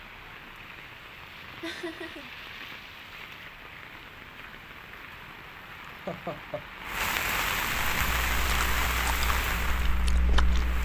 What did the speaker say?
(no speech)